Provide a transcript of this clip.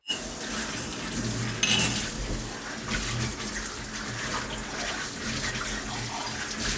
(no speech)